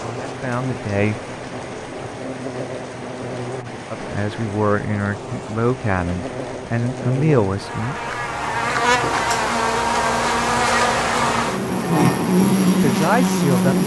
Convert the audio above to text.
found the day as we were in our low cabin, and a meal was his eyes sealed up.